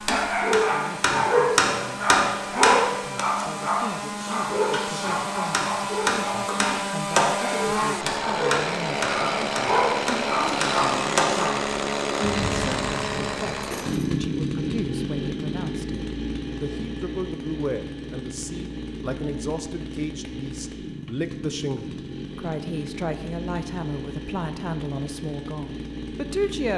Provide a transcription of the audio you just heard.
And the sea, like an exhausted caged beast, licked the shingle, cried he, striking a light hammer with a pliant handle on a small gong. Petruchio!